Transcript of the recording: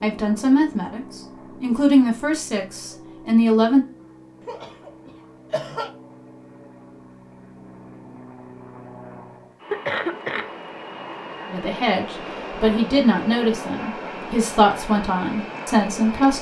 I've done some mathematics, including the first 6 and the 11th. With a hedge, but he did not notice them. His thoughts went on, sense and custom.